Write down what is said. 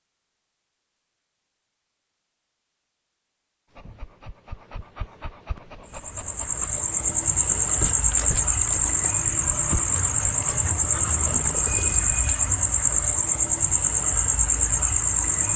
(no speech)